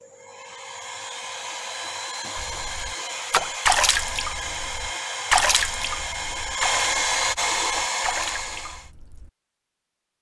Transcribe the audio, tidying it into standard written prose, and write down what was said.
(no speech)